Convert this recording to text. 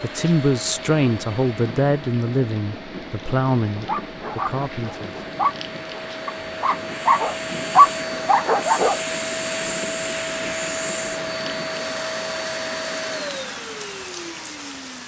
The timbers strain to hold the dead and the living, the ploughmen, the carpenters.